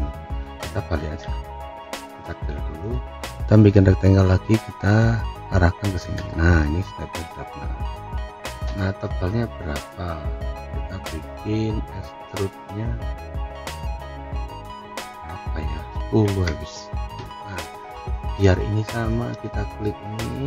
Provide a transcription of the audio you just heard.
kita balik aja, kita clear dulu, kita bikin rectangle lagi, kita arahkan ke sini. Nah ini stepnya berapa, nah tebalnya berapa, kita bikin extrude-nya apa ya, 10 habis. Nah biar ini sama, kita klik ini